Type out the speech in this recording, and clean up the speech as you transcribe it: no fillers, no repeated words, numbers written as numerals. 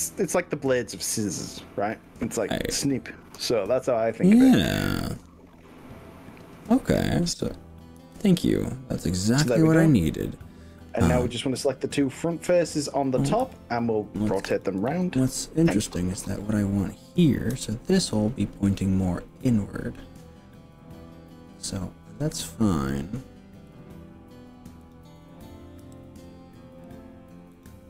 it's like the blades of scissors, right? It's like snip. So that's how I think of it. Yeah. Okay. So, thank you. That's exactly what I needed. And now we just want to select the 2 front faces on the top, and we'll rotate them round. What's interesting is that what I want here, so this will be pointing more inward. So that's fine.